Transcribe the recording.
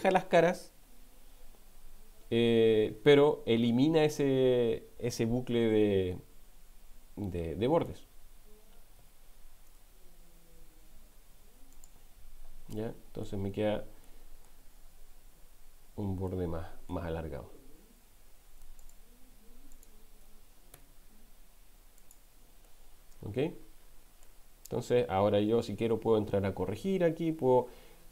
las caras, pero elimina ese bucle de bordes. ¿Ya? Entonces me queda un borde más alargado. ¿Ok? Entonces ahora yo, si quiero, puedo entrar a corregir aquí, puedo